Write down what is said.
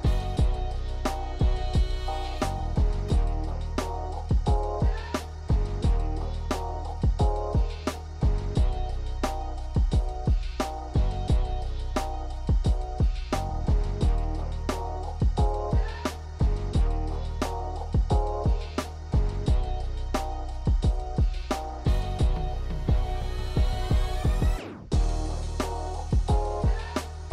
(no speech)